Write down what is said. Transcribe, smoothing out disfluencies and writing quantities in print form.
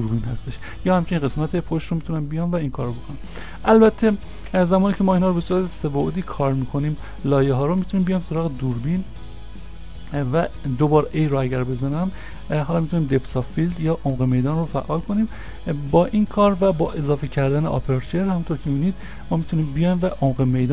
دوربین هستش یا همچنین قسمت پشت رو میتونم بیام و این کارو بکنم. البته زمانی که ما اینا رو به صورت 3 بعدی کار میکنیم لایه ها رو میتونیم بیام سراغ دوربین و دوبار A رو اگر بزنم حالا میتونیم دپث آف فیلد یا عمق میدان رو فعال کنیم. با این کار و با اضافه کردن آپرچر همونطور که میبینید ما میتونیم بیایم و عمق میدان